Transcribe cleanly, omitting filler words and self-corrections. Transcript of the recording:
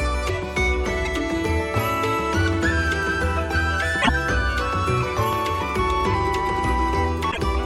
(no speech)